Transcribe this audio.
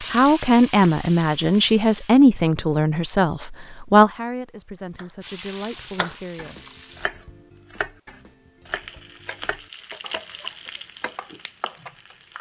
How can Emma imagine she has anything to learn herself, while Harriet is presenting such a delightful imperial?